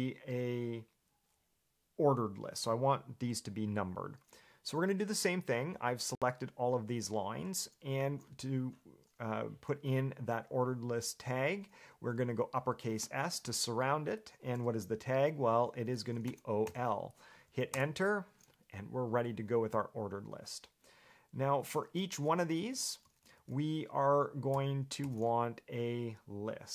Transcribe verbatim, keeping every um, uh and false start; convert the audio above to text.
a ordered list. So I want these to be numbered. So we're going to do the same thing. I've selected all of these lines, and to uh, put in that ordered list tag, we're going to go uppercase S to surround it. And what is the tag? Well, it is going to be O L. Hit enter, and we're ready to go with our ordered list. Now for each one of these, we are going to want a list.